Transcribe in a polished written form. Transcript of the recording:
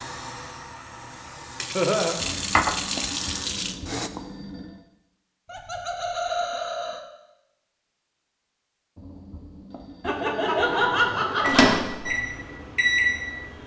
(no speech)